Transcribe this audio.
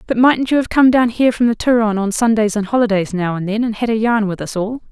But mightn't you have come down here from the Turon on Sundays and holidays now and then and had a yarn with us all?